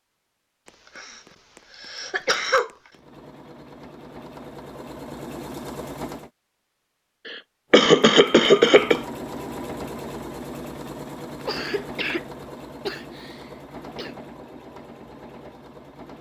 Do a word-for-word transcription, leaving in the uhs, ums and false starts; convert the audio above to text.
(no speech)